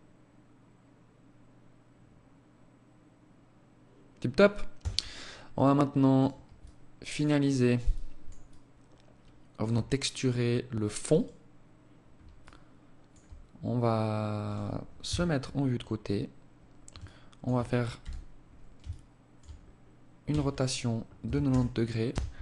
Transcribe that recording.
Tip top. On va maintenant finaliser en venant texturer le fond. On va se mettre en vue de côté. On va faire une rotation de 90 degrés.